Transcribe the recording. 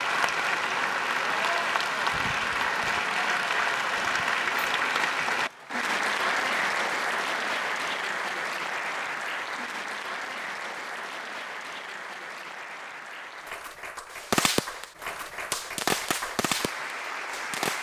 (no speech)